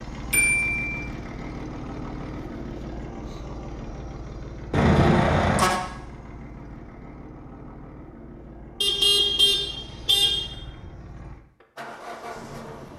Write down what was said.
(no speech)